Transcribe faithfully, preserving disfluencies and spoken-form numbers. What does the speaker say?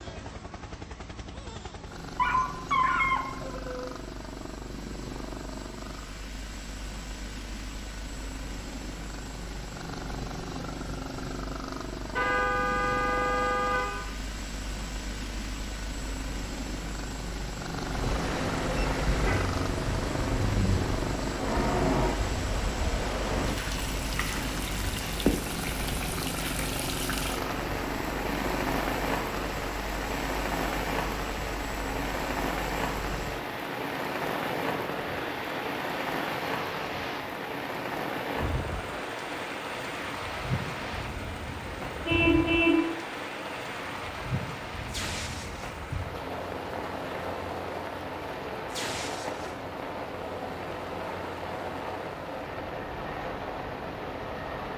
(no speech)